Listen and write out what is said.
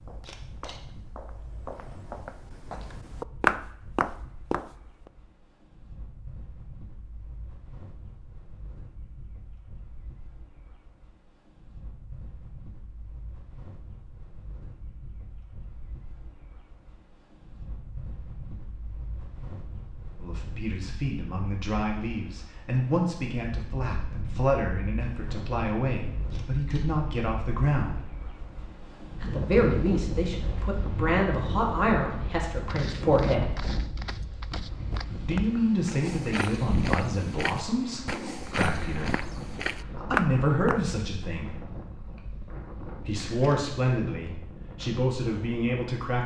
Peter's feet among the dry leaves, and once began to flap and flutter in an effort to fly away, but he could not get off the ground. At the very least, they should put a brand of a hot iron on Hester Prynne's forehead. Do you mean to say that they live on buds and blossoms? cried Peter. I've never heard of such a thing. He swore splendidly. She boasted of being able to crack